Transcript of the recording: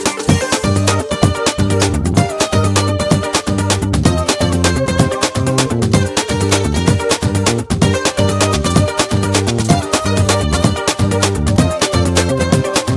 (no speech)